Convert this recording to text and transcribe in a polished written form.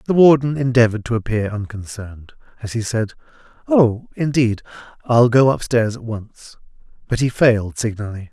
The warden endeavoured to appear unconcerned, as he said, "Oh, indeed, I'll go upstairs at once." But he failed signally.